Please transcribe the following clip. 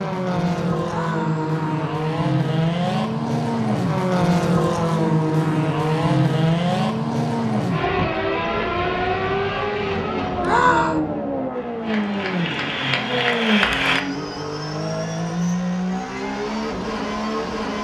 (no speech)